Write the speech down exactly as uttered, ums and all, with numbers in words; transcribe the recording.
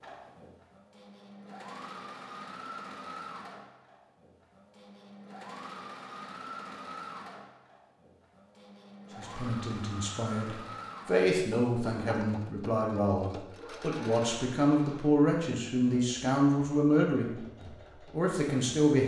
Penitent inspired. Faith, no, thank heaven, replied Raoul. But what's become of the poor wretches whom these scoundrels were murdering? Or if they can still be